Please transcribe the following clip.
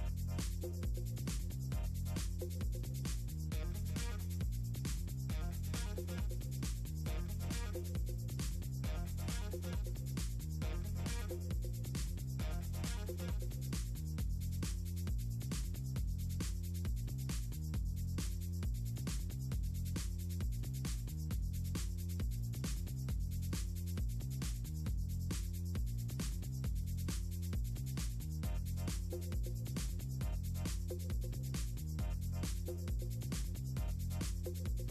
(no speech)